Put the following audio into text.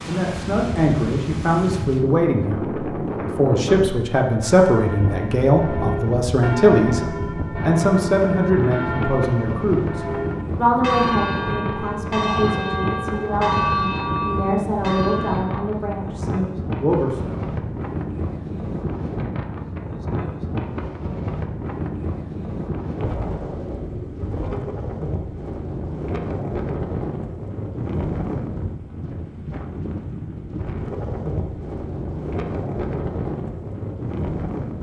In that snug anchorage, he found his fleet awaiting him, 4 ships which had been separated at Gale off the Lesser Antilles, and some 700 men composing their crews. But on the way home, they were passed by the hazel tree that seemed developing, and there sat a little John on the branch singing. Wolverstone.